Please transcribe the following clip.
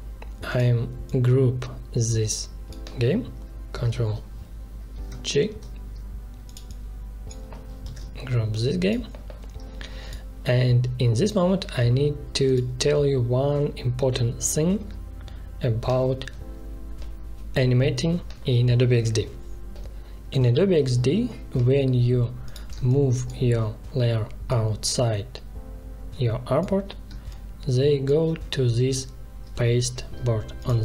I'm group this game, Control G, group this game. And in this moment I need to tell you one important thing about animating in Adobe XD. In Adobe XD, when you move your layer outside your artboard, they go to this pasteboard on